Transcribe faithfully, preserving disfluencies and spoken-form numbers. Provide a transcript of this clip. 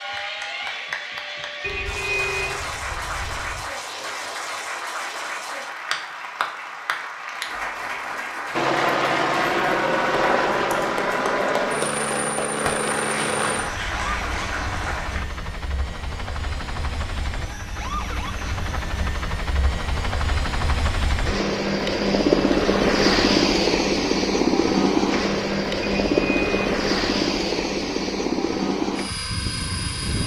(no speech)